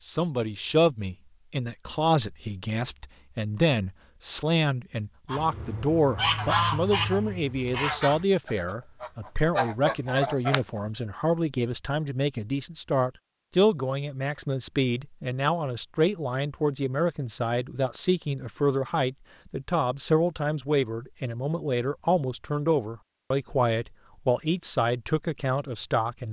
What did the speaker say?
"Somebody shoved me in that closet," he gasped, and then slammed and locked the door. But some other German aviators saw the affair, apparently recognized our uniforms, and hardly gave us time to make a decent start. Still going at maximum speed, and now on a straight line towards the American side without seeking a further height, the Taube several times wavered, and a moment later almost turned over. Really quiet, while each side took account of stock and